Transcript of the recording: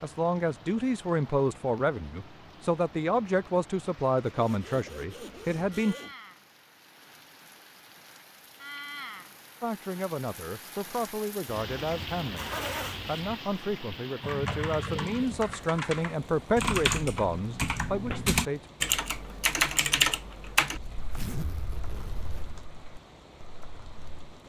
as long as duties were imposed for revenue, so that the object was to supply the common treasury. It had been factoring of another were properly regarded as handling, and not unfrequently referred to as the means of strengthening and perpetuating the bonds by which the state